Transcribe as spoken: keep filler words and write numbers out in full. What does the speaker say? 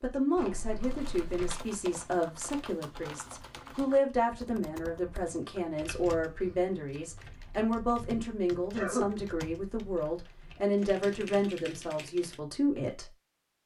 But the monks had hitherto been a species of secular priests, who lived after the manner of the present canons or prebendaries, and were both intermingled in some degree with the world, and endeavored to render themselves useful to it.